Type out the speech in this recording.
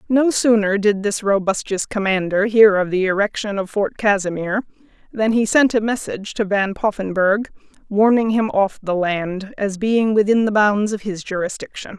No sooner did this robustious commander hear of the erection of Fort Casimir than he sent a message to Van Poffenburgh, warning him off the land as being within the bounds of his jurisdiction.